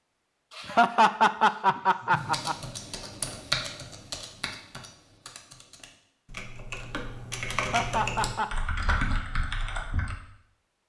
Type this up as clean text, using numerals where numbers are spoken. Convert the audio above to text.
(no speech)